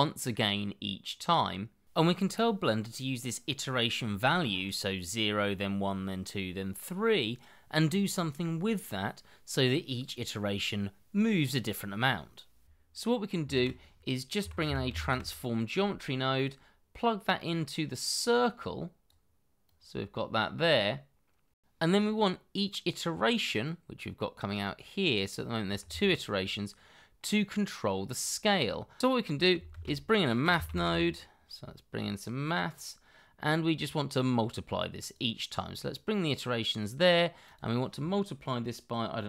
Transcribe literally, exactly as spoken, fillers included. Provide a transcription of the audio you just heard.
once again each time. And we can tell Blender to use this iteration value, so zero, then one, then two, then three, and do something with that so that each iteration moves a different amount. So what we can do is just bring in a transform geometry node, plug that into the circle, so we've got that there, and then we want each iteration, which we've got coming out here, so at the moment there's two iterations, to control the scale. So what we can do is bring in a math node, so let's bring in some maths, and we just want to multiply this each time. So let's bring the iterations there, and we want to multiply this by, I don't